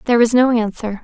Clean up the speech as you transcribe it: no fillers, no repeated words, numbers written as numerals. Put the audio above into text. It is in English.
There was no answer.